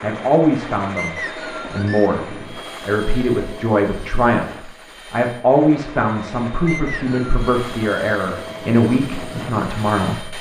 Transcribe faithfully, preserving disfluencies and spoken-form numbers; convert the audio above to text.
I've always found them, and more. I repeat it with joy, with triumph. I have always found some proof of human perversity or error in a week, if not tomorrow.